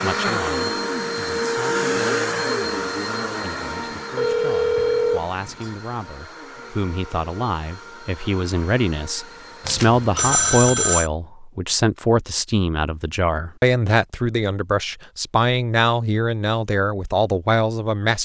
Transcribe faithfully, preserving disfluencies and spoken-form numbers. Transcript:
much longer, and going to the first jar, while asking the robber, whom he thought alive, if he was in readiness, smelled the hot boiled oil, which sent forth the steam out of the jar. And that through the underbrush, spying now here and now there with all the wiles of a master